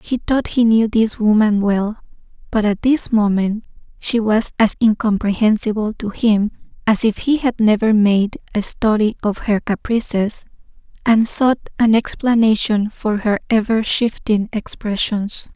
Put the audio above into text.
He thought he knew this woman well, but at this moment, she was as incomprehensible to him as if he had never made a study of her caprices and sought an explanation for her ever-shifting expressions.